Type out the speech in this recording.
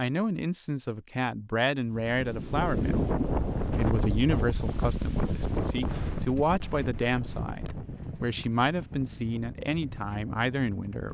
I know an instance of a cat bred and reared at a flour mill. It was a universal custom with this pussy to watch by the dam side, where she might have been seen at any time either in winter